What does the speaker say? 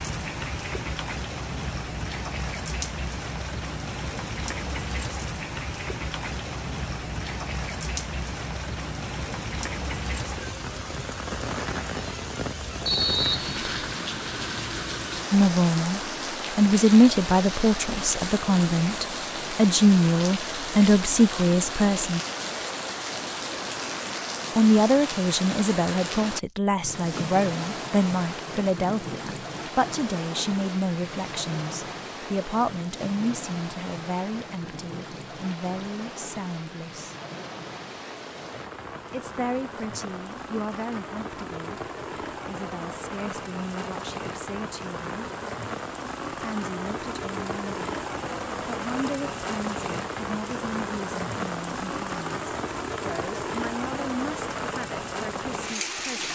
in aroma, and was admitted by the portress of the convent, a genial and obsequious person. On the other occasion Isabel had thought it less like Rome than like Philadelphia, but today she made no reflections. The apartment only seemed to her very empty and very soundless. "It's very pretty. You are very comfortable." Isabel scarcely knew what she could say to her. Andy looked at her in wonder, but wonder with Pansy had never been a reason for long compliance. "So my mother must have it for a Christmas present,"